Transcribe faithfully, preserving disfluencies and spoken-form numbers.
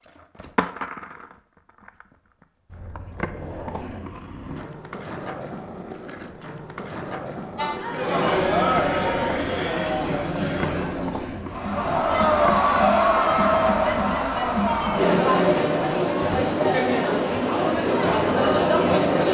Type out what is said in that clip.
(no speech)